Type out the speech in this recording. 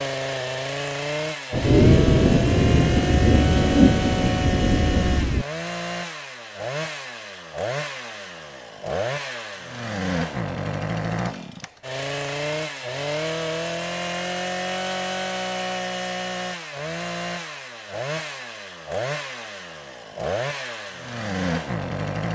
(no speech)